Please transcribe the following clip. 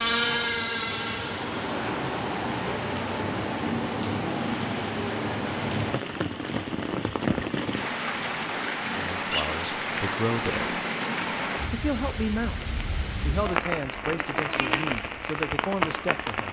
Grow there. If you'll help me mount. He held his hands braced against his knees so that they formed a step for him.